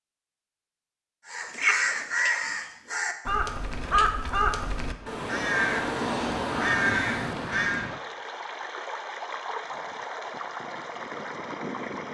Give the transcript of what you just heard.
(no speech)